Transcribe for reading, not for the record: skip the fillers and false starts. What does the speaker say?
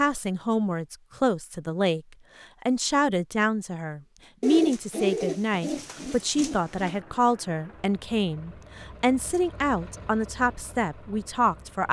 passing homewards close to the lake, and shouted down to her, meaning to say good night, but she thought that I had called her and came. And sitting out on the top step, we talked for